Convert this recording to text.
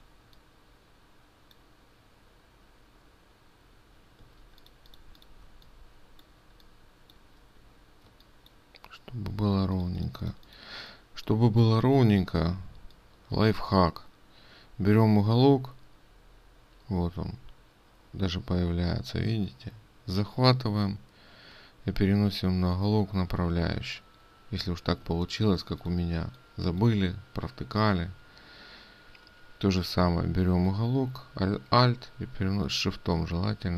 Чтобы было ровненько. Чтобы было ровненько, лайфхак. Берем уголок. Вот он. Даже появляется, видите? Захватываем и переносим на уголок направляющий. Если уж так получилось, как у меня. Забыли, провтыкали. То же самое. Берем уголок, Alt и переносим шифтом желательно.